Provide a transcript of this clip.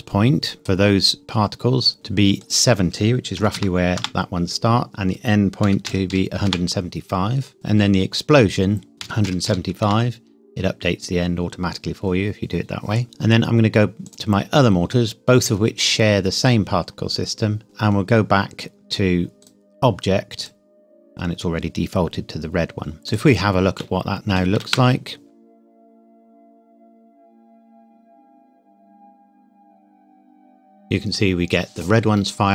point for those particles to be 70, which is roughly where that one starts, and the end point to be 175. And then the explosion, 175. It updates the end automatically for you if you do it that way. And then I'm going to go to my other mortars, both of which share the same particle system, and we'll go back to object, and it's already defaulted to the red one. So if we have a look at what that now looks like, you can see we get the red ones fire